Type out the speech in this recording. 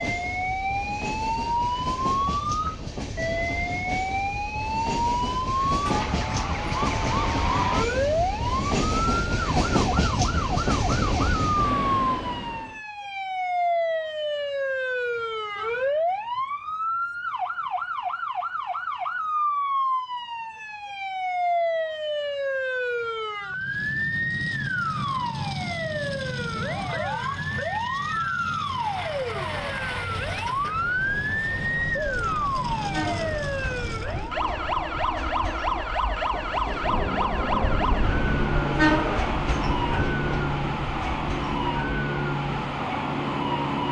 (no speech)